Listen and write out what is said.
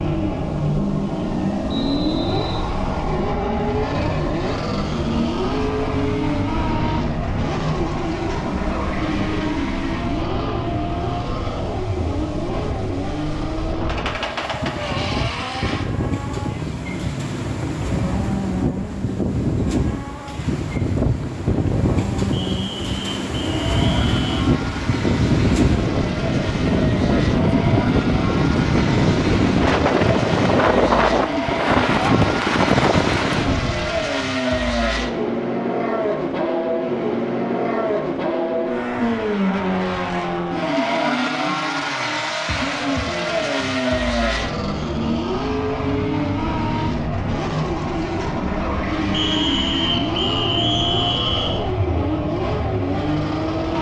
(no speech)